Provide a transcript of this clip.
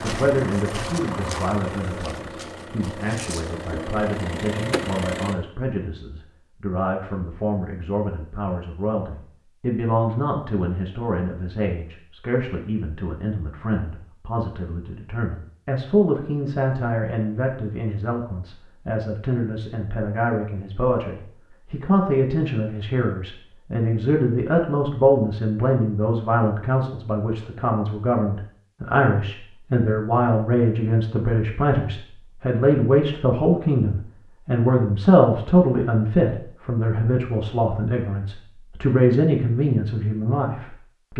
whether in the pursuit of this violent enterprise he was actuated by private ambition or by honest prejudices derived from the former exorbitant powers of royalty, it belongs not to an historian of this age, scarcely even to an intimate friend, positively to determine. As full of keen satire and invective in his eloquence as of tenderness and panegyric in his poetry, he caught the attention of his hearers, and exerted the utmost boldness in blaming those violent counsels by which the Commons were governed. The Irish, in their wild rage against the British planters, had laid waste the whole kingdom, and were themselves totally unfit, from their habitual sloth and ignorance, to raise any convenience of human life.